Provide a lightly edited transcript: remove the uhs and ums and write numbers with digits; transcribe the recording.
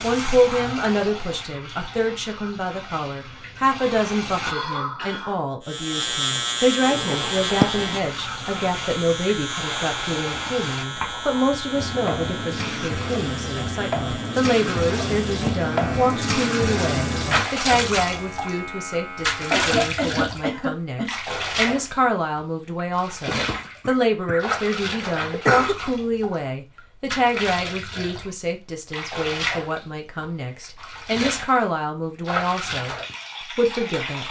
One pulled him, another pushed him, a third shook him by the collar. Half a dozen buffeted him, and all abused him. They dragged him through a gap in the hedge, a gap that no baby could have got through in a coal mine. But most of us know the difference between coolness and excitement. The laborers, their duty done, walked coolly away. The tag rag withdrew to a safe distance, waiting for what might come next, and Miss Carlyle moved away also. The laborers, their duty done, walked coolly away. The tag rag withdrew to a safe distance, waiting for what might come next, and Miss Carlyle moved away also. Would forgive that.